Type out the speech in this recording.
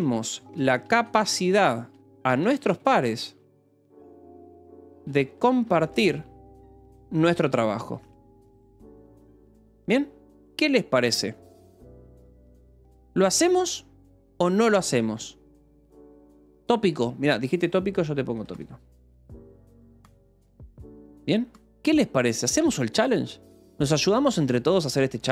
demos la capacidad a nuestros pares de compartir nuestro trabajo. ¿Bien? ¿Qué les parece? ¿Lo hacemos o no lo hacemos? Tópico. Mira, dijiste tópico, yo te pongo tópico. ¿Bien? ¿Qué les parece? ¿Hacemos el challenge? ¿Nos ayudamos entre todos a hacer este challenge?